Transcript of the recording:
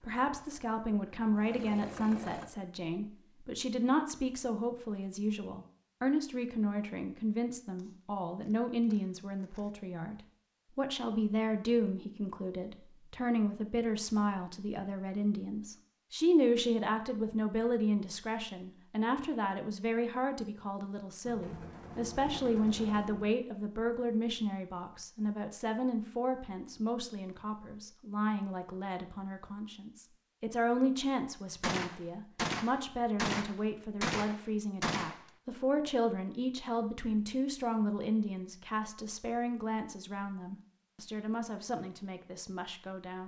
"Perhaps the scalping would come right again at sunset," said Jane, but she did not speak so hopefully as usual. Earnest reconnoitering convinced them all that no Indians were in the poultry yard. "What shall be their doom?" he concluded, turning with a bitter smile to the other Red Indians. She knew she had acted with nobility and discretion, and after that it was very hard to be called a little silly, especially when she had the weight of the burglared missionary box and about 7 and 4 pence, mostly in coppers, lying like lead upon her conscience. "It's our only chance," whispered Anthea. "Much better than to wait for their blood-freezing attack." The 4 children, each held between 2 strong little Indians, cast despairing glances round them. "It must have something to make this mush go down,"